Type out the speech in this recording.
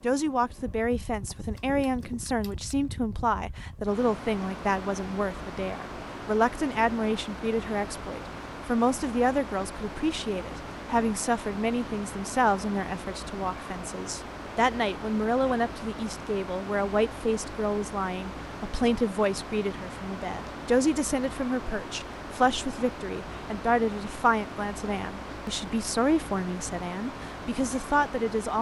Josie walked the berry fence with an airy unconcern which seemed to imply that a little thing like that wasn't worth the dare. Reluctant admiration greeted her exploit, for most of the other girls could appreciate it, having suffered many things themselves in their efforts to walk fences. That night, when Marilla went up to the east gable, where a white-faced girl was lying, a plaintive voice greeted her from the bed. Josie descended from her perch, flushed with victory, and darted a defiant glance at Anne. "You should be sorry for me," said Anne, "because the thought that it is all